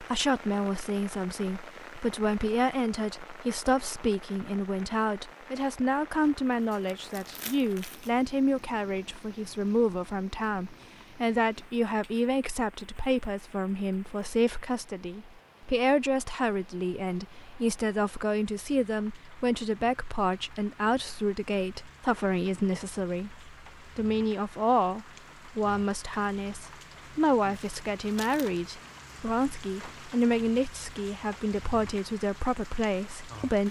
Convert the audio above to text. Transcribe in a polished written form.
A short man was saying something, but when Pierre entered, he stopped speaking and went out. It has now come to my knowledge that you lent him your carriage for his removal from town, and that you have even accepted papers from him for safe custody. Pierre dressed hurriedly and, instead of going to see them, went to the back porch and out through the gate. Suffering is necessary. The meaning of all. One must harness. My wife is getting married. Vronsky and Magnitsky have been deported to their proper place. Ruben